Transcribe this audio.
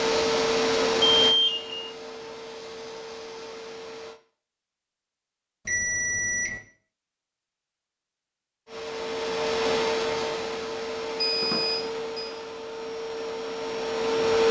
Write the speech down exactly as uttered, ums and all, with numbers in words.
(no speech)